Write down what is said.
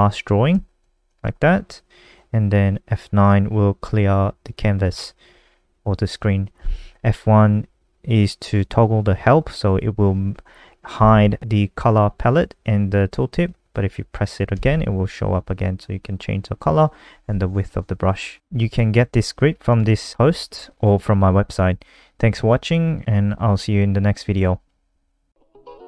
last drawing like that, and then F9 will clear the canvas or the screen. F1 is to toggle the help, so it will hide the color palette and the tooltip, but if you press it again, it will show up again, so you can change the color and the width of the brush. You can get this script from this host or from my website. Thanks for watching, and I'll see you in the next video.